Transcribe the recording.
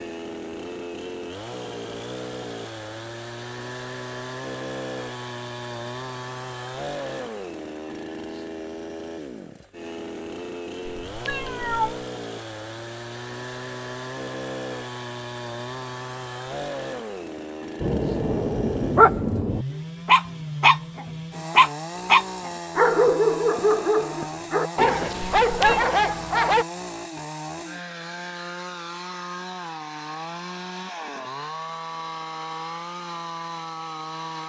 (no speech)